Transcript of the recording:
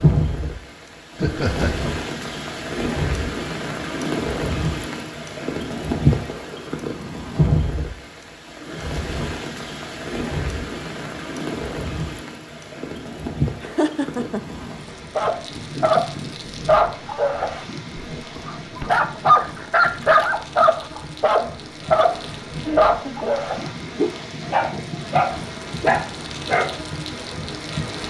(no speech)